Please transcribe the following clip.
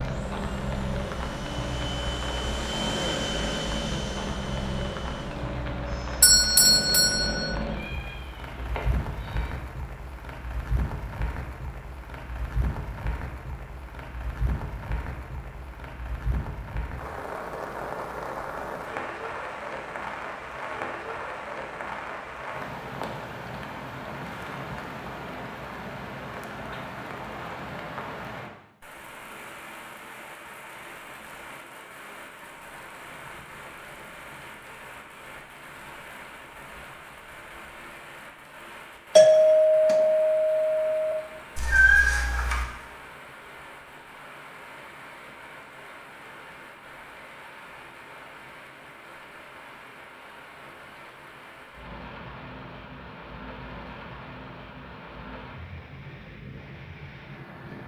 (no speech)